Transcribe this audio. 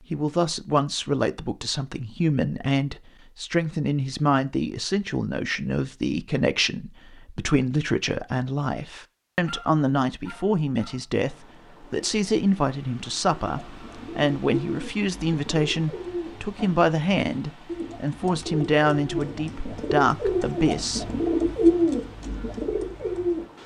He will thus at once relate the book to something human, and strengthen in his mind the essential notion of the connection between literature and life. And on the night before he met his death, that Caesar invited him to supper, and when he refused the invitation, took him by the hand and forced him down into a deep, dark abyss.